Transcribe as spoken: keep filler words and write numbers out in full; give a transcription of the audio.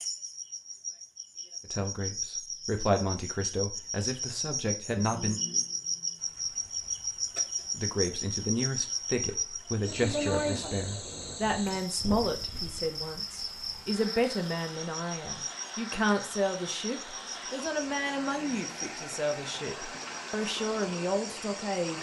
"Tell grapes," replied Monte Cristo, as if the subject had not been... the grapes into the nearest thicket with a gesture of despair. "That man Smollett," he said once, "is a better man than I am. You can't sail the ship. There's not a man among you fit to sail the ship. Ashore in the old stockade